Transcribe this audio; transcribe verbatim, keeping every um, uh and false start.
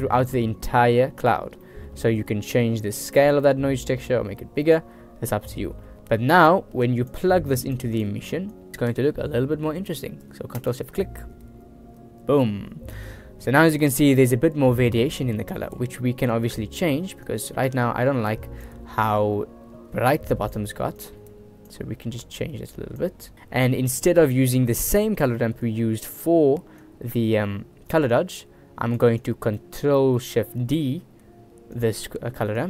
throughout the entire cloud. So you can change the scale of that noise texture or make it bigger. It's up to you. But now when you plug this into the emission, it's going to look a little bit more interesting. So Control Shift click. Boom. So now as you can see, there's a bit more variation in the color, which we can obviously change, because right now I don't like how bright the bottoms got. So we can just change this a little bit. And instead of using the same color ramp we used for the um, color dodge, I'm going to Control Shift D this uh, color ramp.